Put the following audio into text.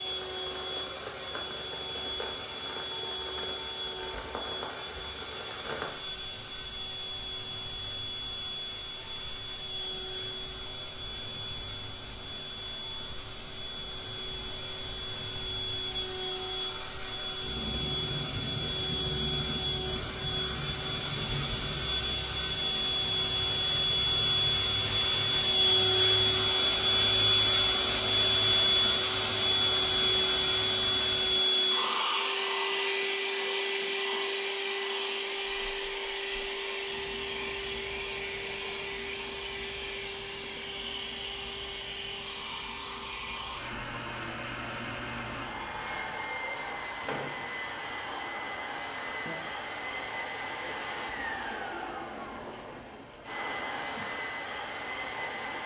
(no speech)